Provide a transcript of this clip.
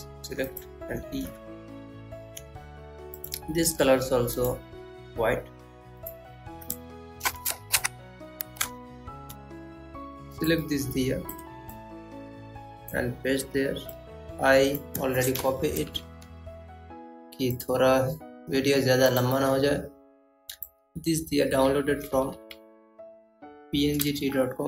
select and E. This color is also white. Select this diya and paste there. I already copy it कि थोड़ा video ज़्यादा लंबा ना हो जाए. This diya downloaded from pngtree.com.